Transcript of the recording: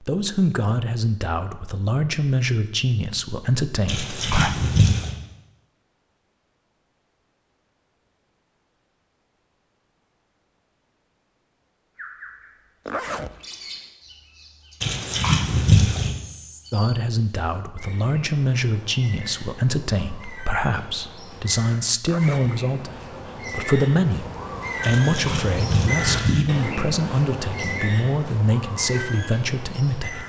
Those whom God has endowed with a larger measure of genius will entertain perhaps, designs still more exalted. But for the many, I am much afraid lest even the present undertaking be more than they can safely venture to imitate.